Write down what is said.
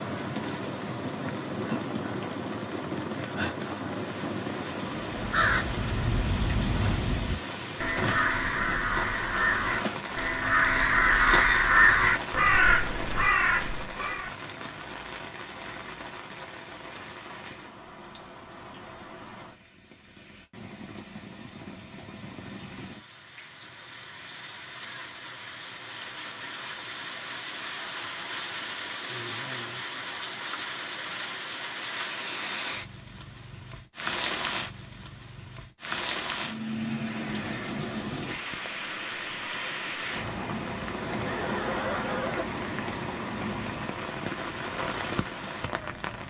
(no speech)